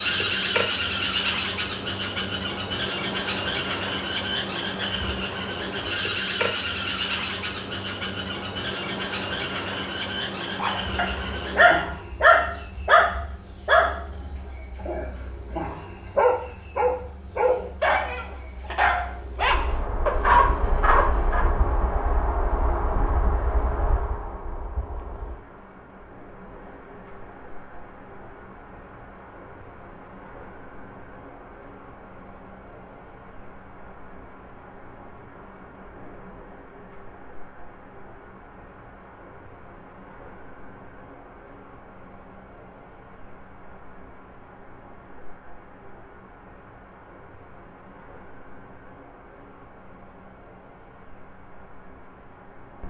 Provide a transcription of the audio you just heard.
(no speech)